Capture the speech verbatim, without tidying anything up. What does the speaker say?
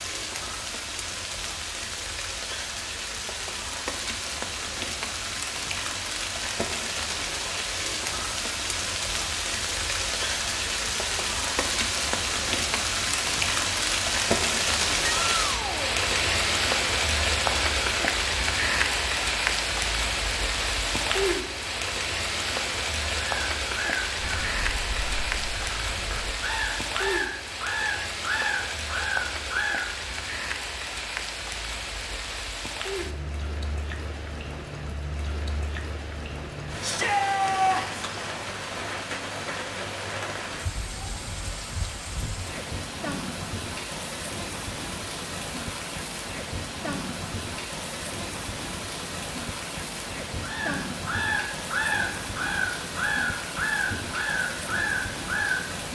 (no speech)